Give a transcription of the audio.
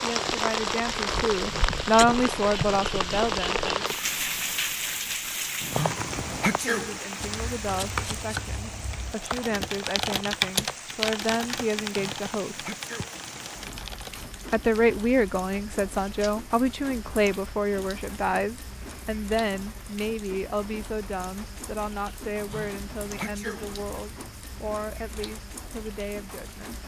Yes, provided dancers too. Not only sword, but also bell dancers. In Jingle the Dog to perfection. Of 2 dancers, I say nothing, for of them he has engaged a host. At the rate we are going, said Sancho, I'll be chewing clay before your worship dies. And then, maybe, I'll be so dumb that I'll not say a word until the end of the world, or at least till the day of judgment.